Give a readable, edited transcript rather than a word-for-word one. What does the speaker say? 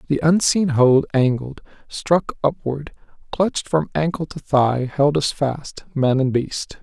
The unseen hold angled, struck upward, clutched from ankle to thigh, held us fast, man and beast.